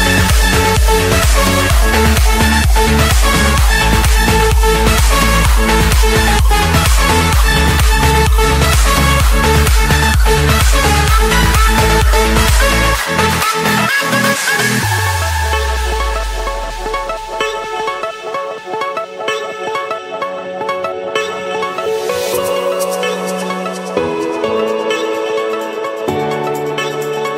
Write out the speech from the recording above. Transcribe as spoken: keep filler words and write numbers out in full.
(no speech)